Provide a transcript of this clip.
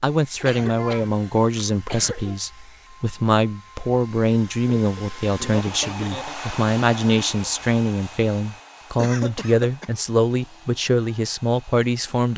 I went threading my way among gorges and precipices, with my poor brain dreaming of what the alternative should be, with my imagination straining and failing. Calling them together, and slowly but surely his small parties formed